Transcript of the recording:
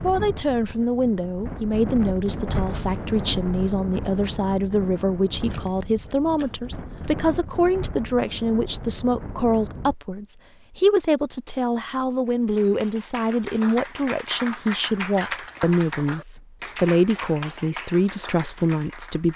Before they turned from the window, he made them notice the tall factory chimneys on the other side of the river, which he called his thermometers, because according to the direction in which the smoke curled upwards, he was able to tell how the wind blew and decided in what direction he should walk. The nobleness. The lady caused these 3 distrustful knights to be